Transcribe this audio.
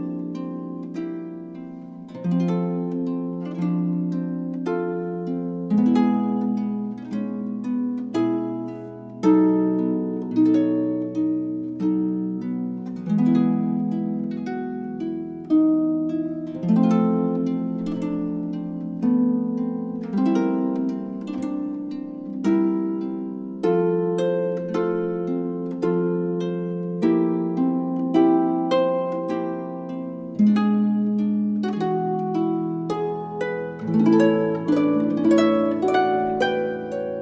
(no speech)